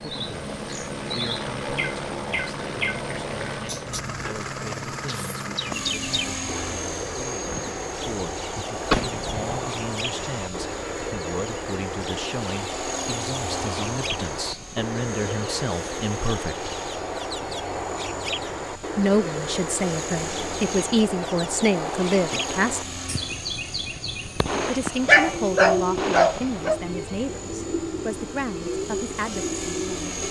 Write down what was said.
Showing, exhaust his omnipotence and render himself imperfect. No one should say of her, it was easy for a snail to live in castle. The distinction of holding loftier opinions than his neighbors was the ground of his advocacy.